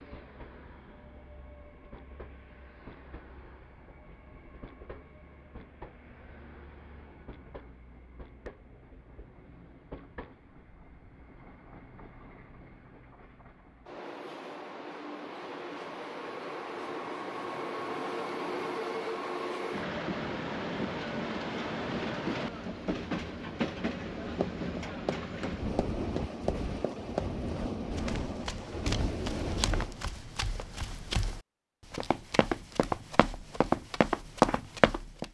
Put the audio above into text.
(no speech)